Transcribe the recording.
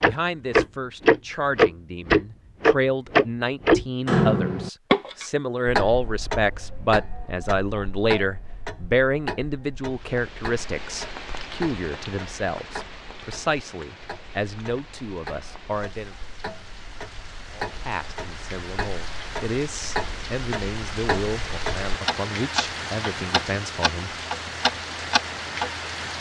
Behind this first charging demon trailed 19 others, similar in all respects, but, as I learned later, bearing individual characteristics peculiar to themselves, precisely as no two of us are identical. All cast in a similar mold. It is and remains the will of man upon which everything depends for him.